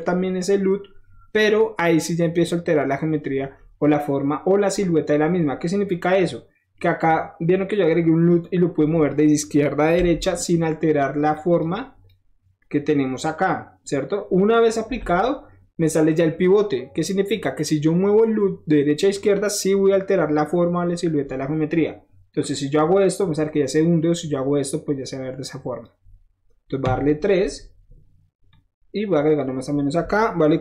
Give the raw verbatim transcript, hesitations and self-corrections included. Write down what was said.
también ese loot, pero ahí sí ya empiezo a alterar la geometría o la forma o la silueta de la misma. ¿Qué significa eso? Que acá vieron que yo agregué un loot y lo pude mover de izquierda a derecha sin alterar la forma que tenemos acá, ¿cierto? Una vez aplicado me sale ya el pivote. ¿Qué significa? Que si yo muevo el loot de derecha a izquierda sí voy a alterar la forma o la silueta de la geometría. Entonces si yo hago esto, vamos a ver que ya se hunde, o si yo hago esto pues ya se va a ver de esa forma. Entonces voy a darle tres y voy agregando más o menos acá, vale.